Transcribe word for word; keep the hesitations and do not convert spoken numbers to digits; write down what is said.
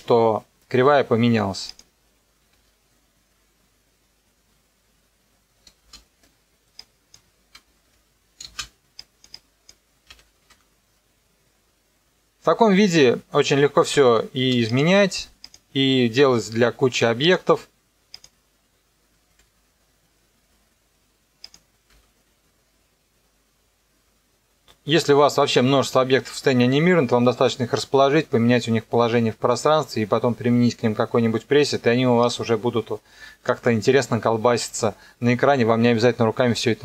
что кривая поменялась. В таком виде очень легко все и изменять, и делать для кучи объектов. Если у вас вообще множество объектов в состоянии анимирован, то вам достаточно их расположить, поменять у них положение в пространстве и потом применить к ним какой-нибудь пресет, и они у вас уже будут как-то интересно колбаситься на экране. Вам не обязательно руками все это